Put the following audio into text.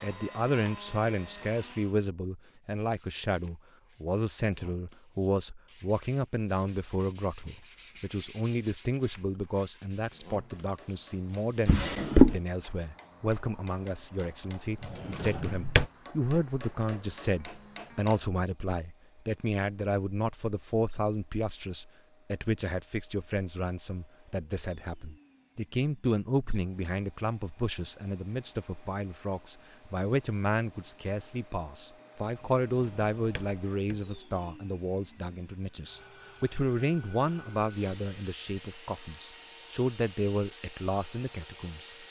At the other end, silent, scarcely visible, and like a shadow, was a sentinel who was walking up and down before a grotto, which was only distinguishable because in that spot the darkness seemed more dense than elsewhere. "Welcome among us, your Excellency," he said to him. "You heard what the Count just said, and also my reply. Let me add that I would not for the 4,000 piastres at which I had fixed your friend's ransom that this had happened." They came to an opening behind a clump of bushes and in the midst of a pile of rocks by which a man could scarcely pass. 5 corridors diverged like the rays of a star, and the walls dug into niches, which were arranged one above the other in the shape of coffins, showed that they were at last in the catacombs.